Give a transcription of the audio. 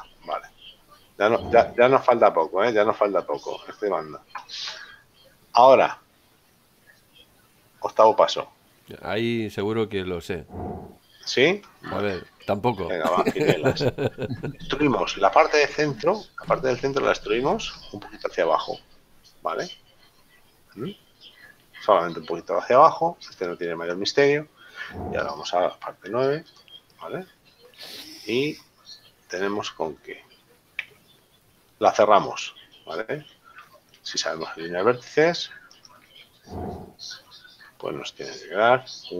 Vale. Ya nos falta poco, ¿eh? Ya nos falta poco. Este manda. Ahora, octavo paso. Ahí seguro que lo sé. ¿Sí? A ver, tampoco. Venga, va, quinelas. Destruimos la parte del centro la destruimos un poquito hacia abajo, ¿vale? Solamente un poquito hacia abajo, este no tiene mayor misterio. Y ahora vamos a la parte 9, ¿vale? Y tenemos con que la cerramos, ¿vale? Si sabemos alinear vértices, pues nos tiene que dar